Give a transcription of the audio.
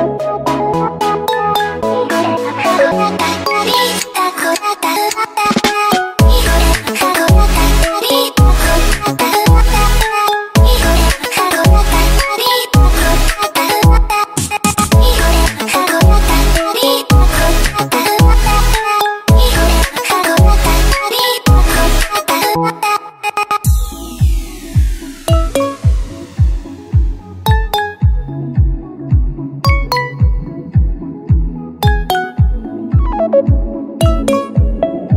(no speech)